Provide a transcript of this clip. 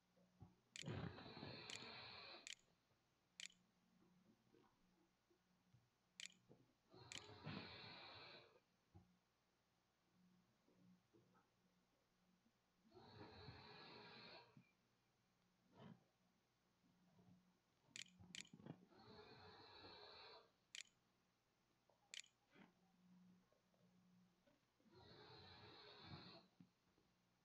(no speech)